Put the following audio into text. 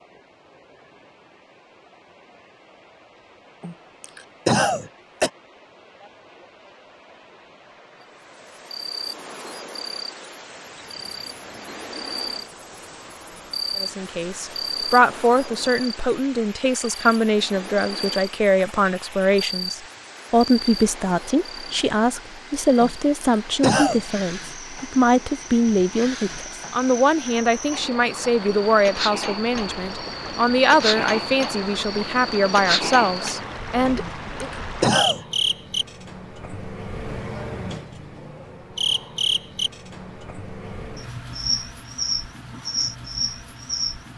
Medicine case brought forth a certain potent and tasteless combination of drugs which I carry upon explorations. Oughtn't we be starting? She asked, with a lofty assumption of indifference that might have been Lady Ulrika's. On the one hand, I think she might save you the worry of household management. On the other, I fancy we shall be happier by ourselves. And...